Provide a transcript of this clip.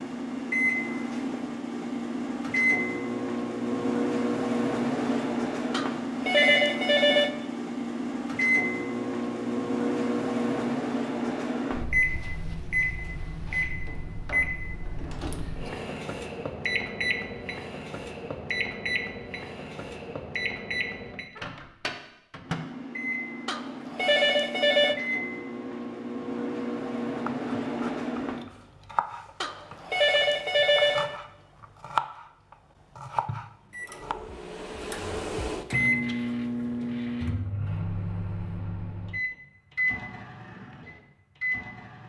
(no speech)